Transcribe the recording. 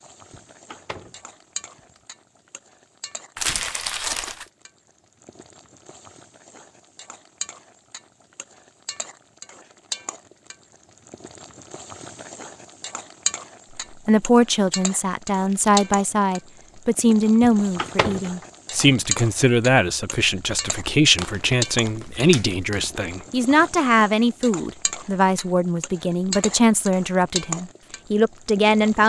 And the poor children sat down side by side, but seemed in no mood for eating. Seems to consider that a sufficient justification for chancing any dangerous thing. He's not to have any food, the vice warden was beginning, but the chancellor interrupted him. He looked again and found